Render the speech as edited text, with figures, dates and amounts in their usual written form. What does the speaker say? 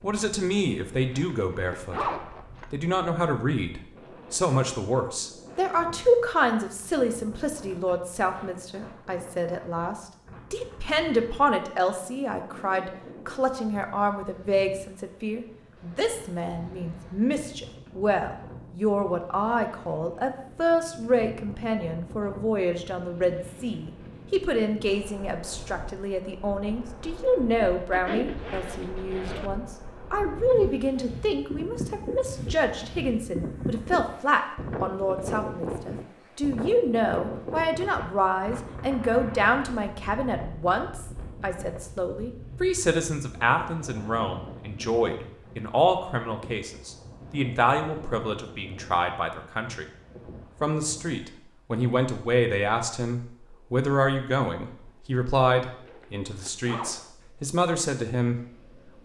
What is it to me if they do go barefoot? They do not know how to read. So much the worse. There are two kinds of silly simplicity, Lord Southminster, I said at last. Depend upon it, Elsie, I cried, clutching her arm with a vague sense of fear. This man means mischief. Well, you're what I call a first-rate companion for a voyage down the Red Sea, he put in, gazing abstractedly at the awnings. Do you know, Brownie, Elsie mused once, I really begin to think we must have misjudged Higginson, but it fell flat on Lord Southminster. Do you know why I do not rise and go down to my cabin at once? I said slowly. Free citizens of Athens and Rome enjoyed, in all criminal cases, the invaluable privilege of being tried by their country. From the street, when he went away, they asked him, "Whither are you going?" He replied, "Into the streets." His mother said to him,